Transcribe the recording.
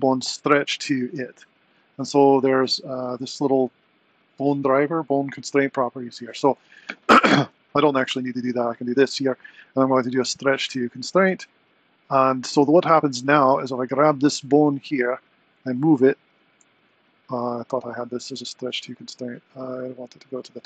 bone stretch to it. And so there's this little bone driver, bone constraint properties here. So I don't actually need to do that. I can do this here, and I'm going to do a stretch to constraint. And so what happens now is if I grab this bone here and move it, I thought I had this as a stretch to constraint. I want it to go to the